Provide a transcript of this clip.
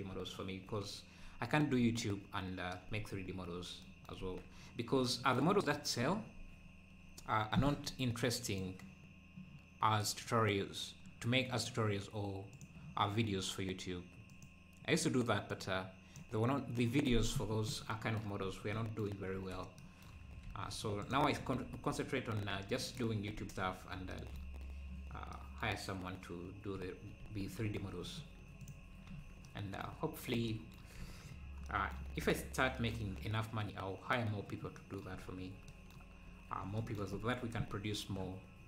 models for me, because I can't do YouTube and make 3D models as well, because the models that sell are not interesting as tutorials, to make as tutorials or videos for YouTube. I used to do that, but the videos for those kind of models were not doing very well. So now I concentrate on just doing YouTube stuff and hire someone to do the 3D models. And hopefully, if I start making enough money, I'll hire more people to do that for me. More people, so that we can produce more